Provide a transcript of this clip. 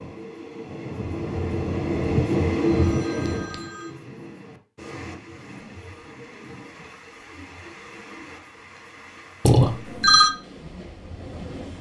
(no speech)